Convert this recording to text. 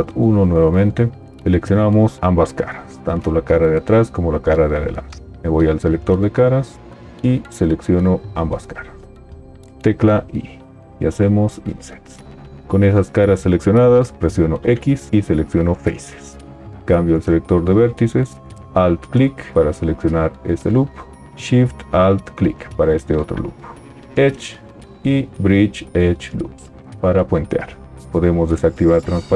1 nuevamente, seleccionamos ambas caras, tanto la cara de atrás como la cara de adelante. Me voy al selector de caras y selecciono ambas caras. Tecla I y hacemos Insets. Con esas caras seleccionadas, presiono X y selecciono Faces. Cambio el selector de vértices, Alt clic para seleccionar este loop, Shift Alt clic para este otro loop, Edge y Bridge Edge Loop para puentear. Podemos desactivar transparencia